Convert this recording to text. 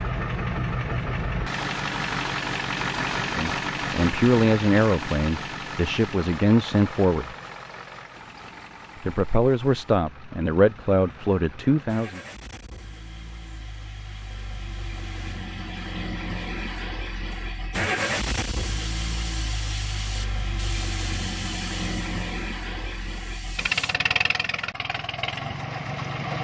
And purely as an aeroplane, the ship was again sent forward. The propellers were stopped, and the Red Cloud floated 2,000...